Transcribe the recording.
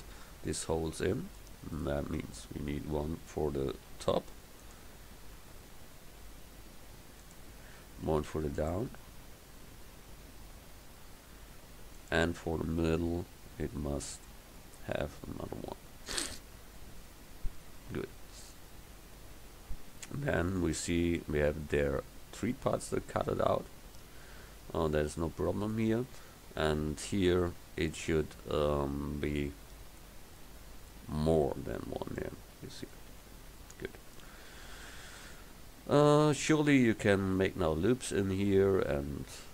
these holes in, and that means we need one for the top, one for the down, and for the middle it must have another one. Good. And then we see we have there 3 parts that cut it out. Oh, there's no problem here, and here it should be more than one here. You see, good. Surely you can make now loops in here and